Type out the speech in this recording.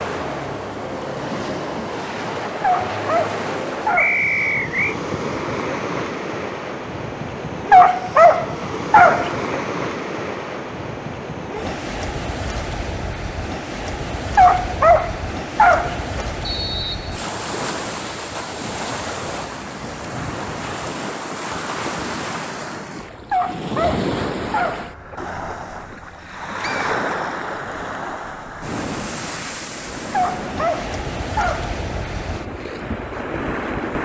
(no speech)